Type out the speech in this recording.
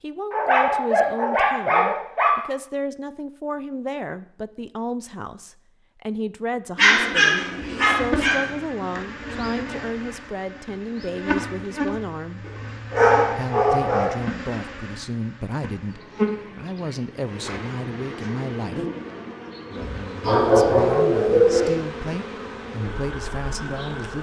He won't go to his own town because there is nothing for him there but the almshouse, and he dreads a hospital, so struggles along, trying to earn his bread tending babies with his one arm. Hal Clayton dropped off pretty soon, but I didn't. I wasn't ever so wide awake in my life. It's a steel plate, and the plate is fastened on with